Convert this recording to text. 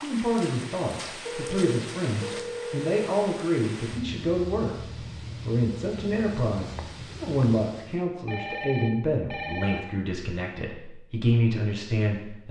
How hard is it thought the three of his friends when they all agreed that he should go to work? For in such an enterprise, no one lacked counselors to aid and abet him. At length grew disconnected. He gave me to understand